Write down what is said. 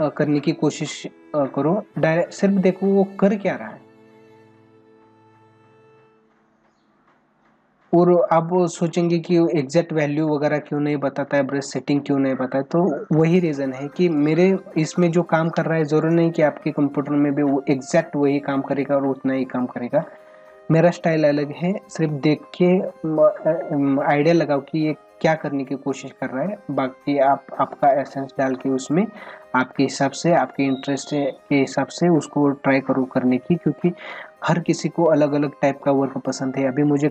करने की कोशिश करो। सिर्फ देखो वो कर क्या रहा है, और आप सोचेंगे कि एग्जैक्ट वैल्यू वगैरह क्यों नहीं बताता है, ब्रश सेटिंग क्यों नहीं बताता है। तो वही रीज़न है कि मेरे इसमें जो काम कर रहा है ज़रूरी नहीं कि आपके कंप्यूटर में भी वो एग्जैक्ट वही काम करेगा और उतना ही काम करेगा। मेरा स्टाइल अलग है, सिर्फ देख के आइडिया लगाओ कि ये क्या करने की कोशिश कर रहा है, बाकी आप आपका एसेंस डाल के उसमें आपके हिसाब से, आपके इंटरेस्ट के हिसाब से उसको ट्राई करो करने की, क्योंकि हर किसी को अलग अलग टाइप का वर्क पसंद है। अभी मुझे